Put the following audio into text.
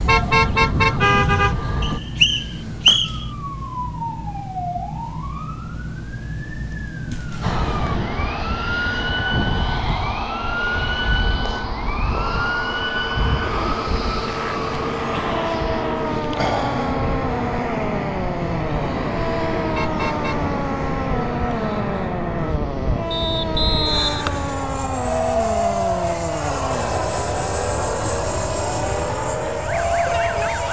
(no speech)